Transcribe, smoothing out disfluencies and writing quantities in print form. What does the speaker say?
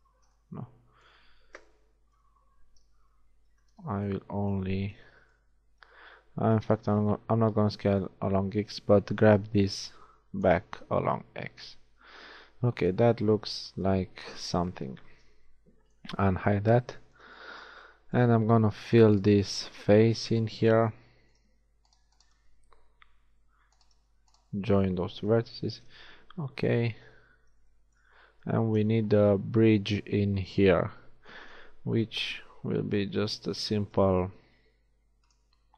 No. I will only in fact I'm not going to scale along X, but grab this back along X. Okay, that looks like something. Unhide that, and I'm gonna fill this face in here, join those vertices. Okay, and we need a bridge in here, which will be just a simple